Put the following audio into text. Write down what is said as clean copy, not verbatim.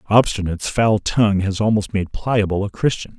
Obstinate's foul tongue has almost made Pliable a Christian.